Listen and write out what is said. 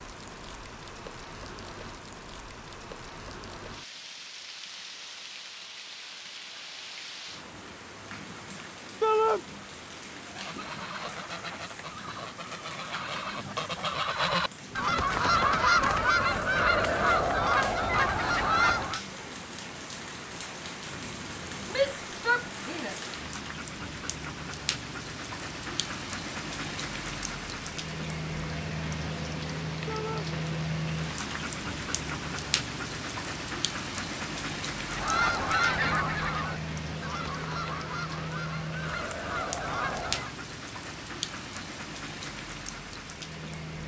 (no speech)